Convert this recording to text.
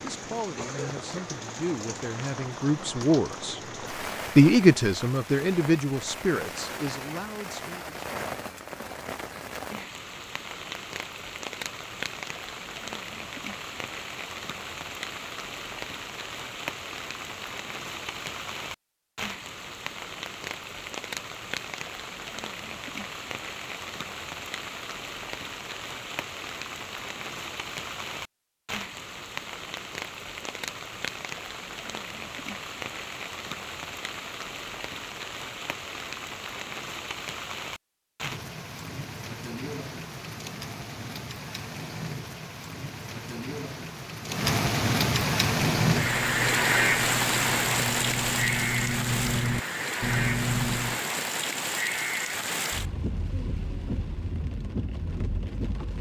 This quality may have something to do with their having groups' wars. The egotism of their individual spirits is loud speaking.